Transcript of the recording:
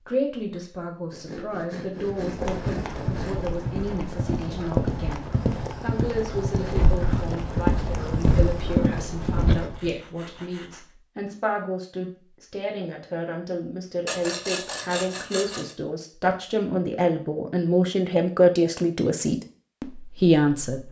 Greatly to Spargo's surprise, the door was opened before there was any necessity to knock again. Pangolins was a little old form of bipedal and Gelapure hasn't found out yet what it means. And Spargo stood staring at her until Mr. Elphick, having closed his doors, touched him on the elbow and motioned him courteously to a seat. He answered.